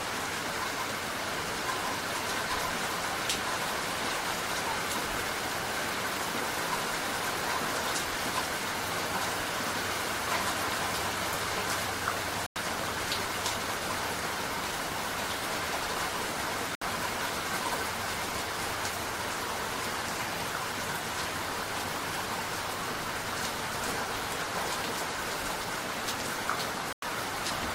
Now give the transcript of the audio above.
(no speech)